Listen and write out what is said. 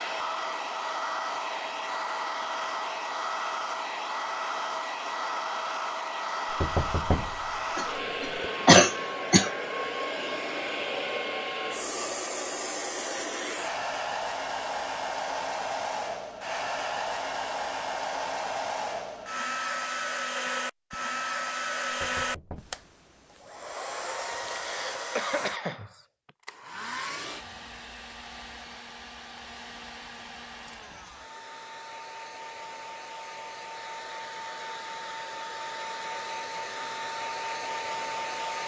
(no speech)